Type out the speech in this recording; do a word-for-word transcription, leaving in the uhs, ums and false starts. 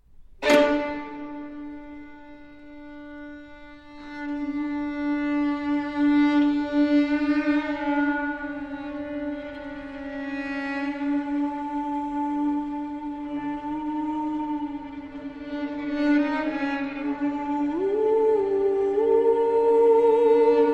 (no speech)